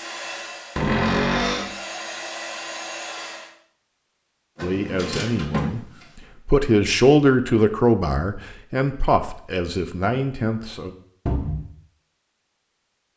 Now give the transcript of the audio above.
as anyone, put his shoulder to the crowbar, and puffed as if 9/10